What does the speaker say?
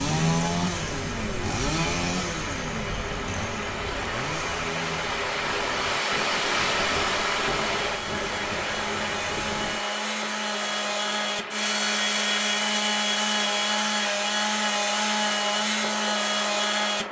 (no speech)